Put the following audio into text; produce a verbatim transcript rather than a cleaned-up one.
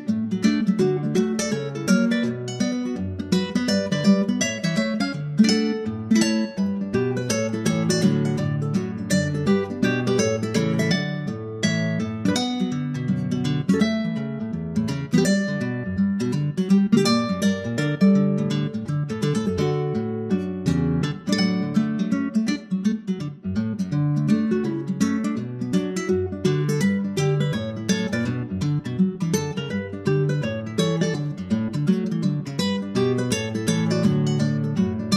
(no speech)